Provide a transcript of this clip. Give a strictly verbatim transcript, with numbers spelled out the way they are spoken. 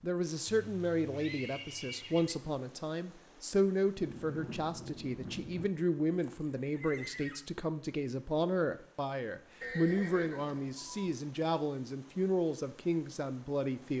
There was a certain married lady at Ephesus once upon a time, so noted for her chastity that she even drew women from the neighboring states to come to gaze upon her fire, maneuvering armies, seas and javelins, and funerals of kings on bloody fields.